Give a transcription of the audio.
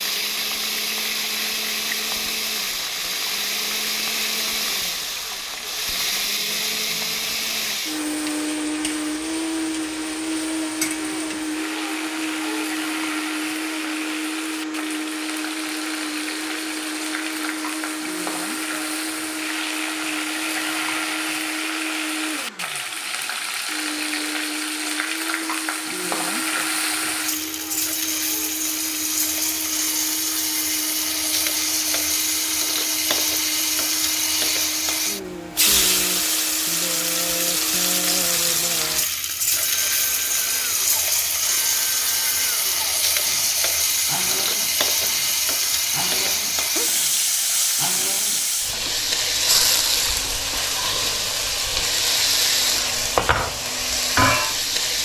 (no speech)